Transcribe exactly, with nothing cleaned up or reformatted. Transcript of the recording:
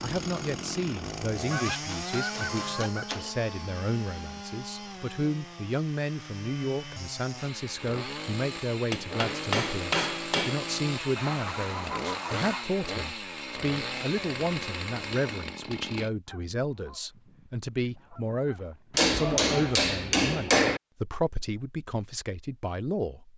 I have not yet seen those English beauties of which so much is said in their own romances, but whom the young men from New York and San Francisco who make their way to Gladstonopolis do not seem to admire very much. I had thought him to be a little wanting in that reverence which he owed to his elders, and to be, moreover, somewhat overfond of money. The property would be confiscated by law.